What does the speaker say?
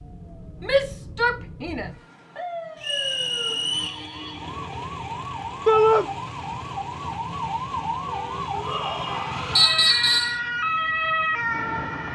Mr. Penis. Philip!